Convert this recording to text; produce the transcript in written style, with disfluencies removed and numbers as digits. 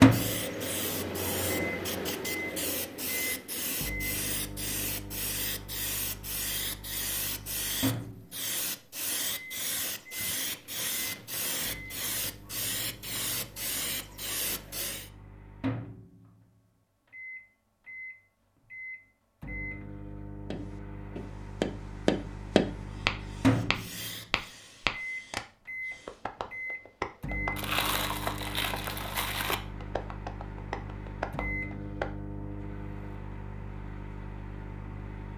(no speech)